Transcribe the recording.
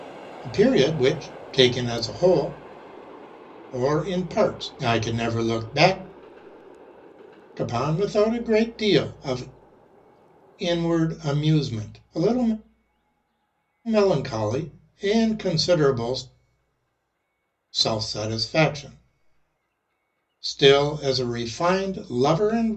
A period which, taken as a whole, or in parts, I can never look back upon without a great deal of inward amusement, a little melancholy, and considerable self-satisfaction. Still, as a refined lover and